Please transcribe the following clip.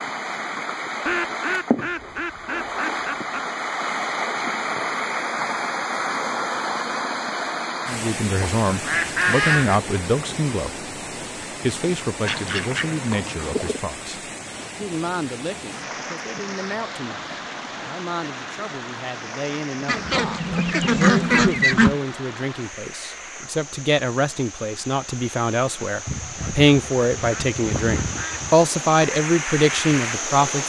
Look under his arm, buttoning up a dogskin glove. His face reflected the resolute nature of his thoughts. I didn't mind the licking, because they didn't amount to much. I minded the trouble we had to lay in another bar. Very few of them go into a drinking place, except to get a resting place not to be found elsewhere, paying for it by taking a drink. Falsified every prediction of the prophets